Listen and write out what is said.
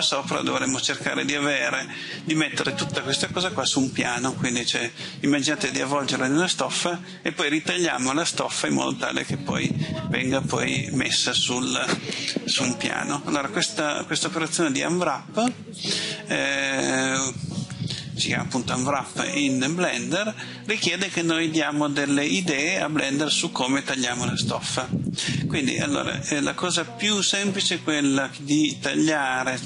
Sopra dovremmo cercare di mettere tutta questa cosa qua su un piano, quindi immaginate di avvolgerla nella stoffa e poi ritagliamo la stoffa in modo tale che poi venga poi messa su un piano. Allora questa operazione di unwrap si chiama appunto unwrap in Blender, richiede che noi diamo delle idee a Blender su come tagliamo la stoffa. Quindi allora la cosa più semplice è quella di tagliare